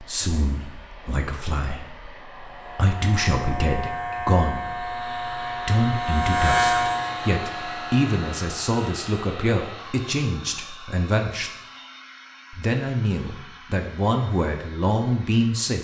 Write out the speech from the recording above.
Soon, like a fly, I too shall be dead, gone, turned into dust. Yet, even as I saw this look appear, it changed and vanished. Then I knew that one who had long been sick